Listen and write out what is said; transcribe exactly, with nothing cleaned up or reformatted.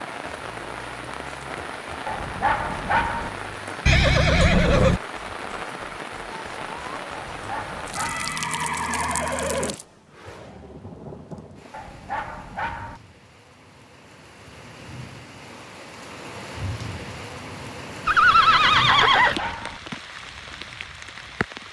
(no speech)